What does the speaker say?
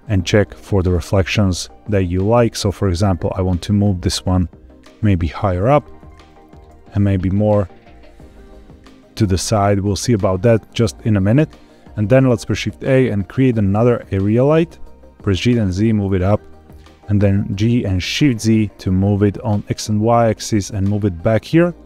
and check for the reflections that you like. So for example, I want to move this one maybe higher up and maybe more to the side. We'll see about that just in a minute. And then let's press Shift A and create another area light. Press G and Z, move it up, and then G and Shift Z to move it on X and Y axis and move it back here.